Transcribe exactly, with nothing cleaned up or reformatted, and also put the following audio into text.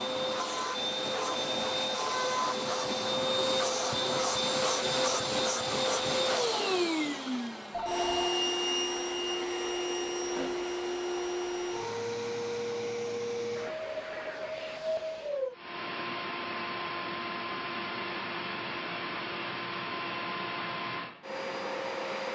(no speech)